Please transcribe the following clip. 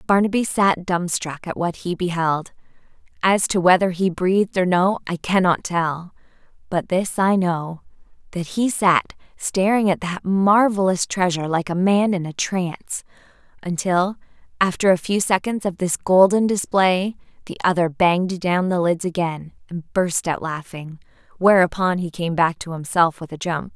Barnaby sat dumbstruck at what he beheld. As to whether he breathed or no, I cannot tell. But this I know, that he sat staring at that marvelous treasure like a man in a trance, until, after a few seconds of this golden display, the other banged down the lids again and burst out laughing, whereupon he came back to himself with a jump.